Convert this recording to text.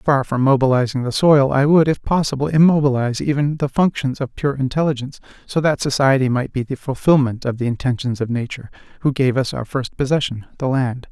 Far from mobilizing the soil, I would, if possible, immobilize even the functions of pure intelligence, so that society might be the fulfillment of the intentions of nature, who gave us our first possession, the land.